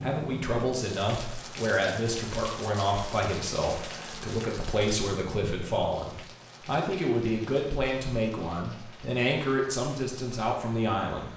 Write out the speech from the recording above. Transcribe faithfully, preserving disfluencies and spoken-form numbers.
Haven't we troubles enough, whereat Mister Parker went off by himself to look at the place where the cliff had fallen. I think it would be a good plan to make one, and anchor it some distance out from the island.